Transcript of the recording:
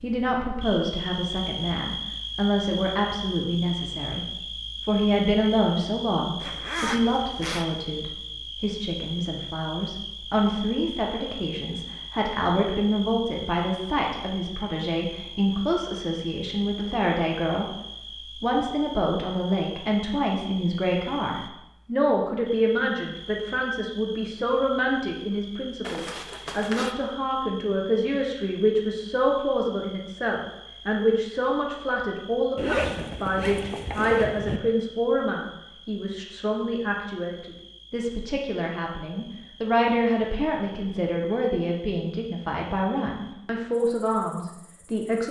He did not propose to have a second man, unless it were absolutely necessary, for he had been alone so long that he loved the solitude. His chickens and flowers. On 3 separate occasions had Albert been revolted by the sight of his protégé in close association with the Faraday girl, once in a boat on the lake and twice in his grey car. Nor could it be imagined that Francis would be so romantic in his principles as not to hearken to a casuistry which was so plausible in itself, and which so much flattered all the passions by which, either as a prince or a man, he was strongly actuated. This particular happening the writer had apparently considered worthy of being dignified by rhyme. By force of arms, the